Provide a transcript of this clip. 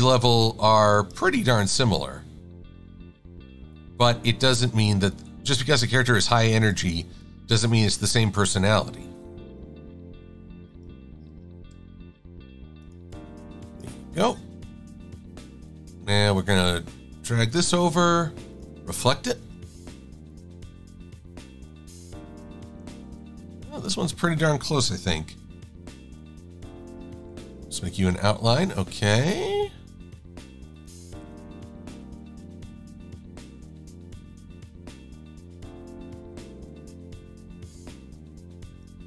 level are pretty darn similar. But it doesn't mean that just because a character is high energy doesn't mean it's the same personality. There you go. Now we're going to drag this over, reflect it. Oh, this one's pretty darn close, I think. Let's make you an outline. Okay.